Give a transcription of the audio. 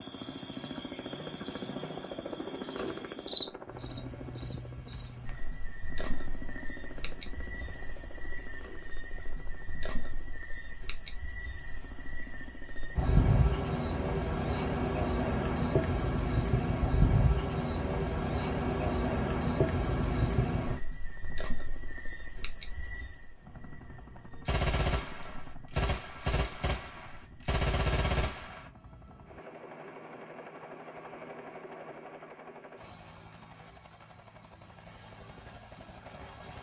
(no speech)